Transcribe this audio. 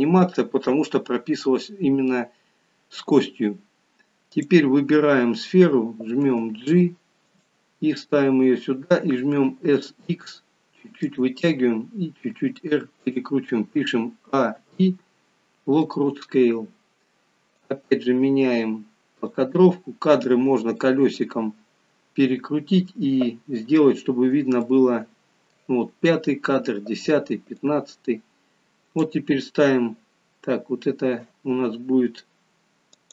анимация, потому что прописывалась именно с костью. Теперь выбираем сферу, жмем G и ставим ее сюда и жмем SX, чуть-чуть вытягиваем и чуть-чуть R перекручиваем, пишем A и Lock Root Scale. Опять же меняем покадровку, кадры можно колесиком перекрутить и сделать, чтобы видно было вот 5-й кадр, 10-й, 15-й. Вот теперь ставим, так, вот это у нас будет